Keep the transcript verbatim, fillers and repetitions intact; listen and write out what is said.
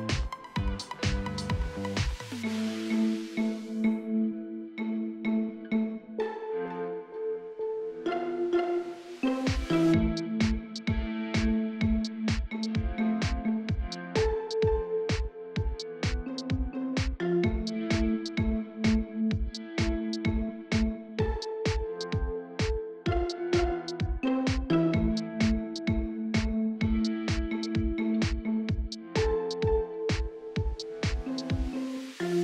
(no speech)